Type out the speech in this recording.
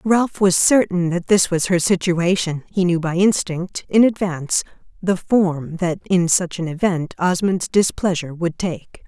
Ralph was certain that this was her situation. He knew by instinct, in advance, the form that in such an event Osmond's displeasure would take.